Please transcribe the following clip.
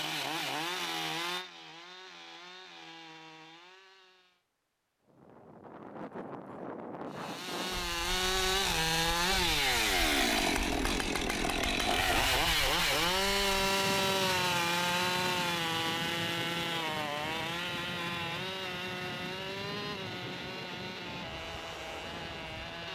(no speech)